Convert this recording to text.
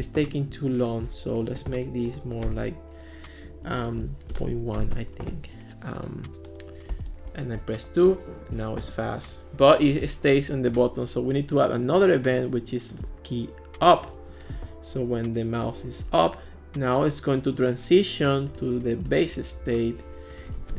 It's taking too long, so let's make these more like 0.1, I think. And I press 2. Now it's fast, but it stays on the bottom, so we need to add another event, which is key up. So when the mouse is up, now it's going to transition to the base state.